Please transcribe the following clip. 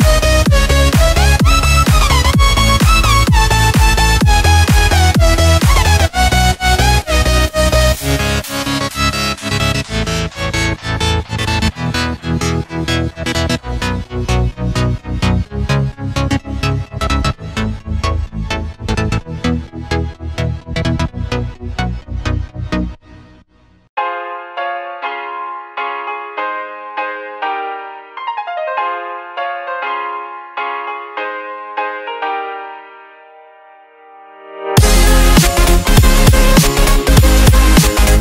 (no speech)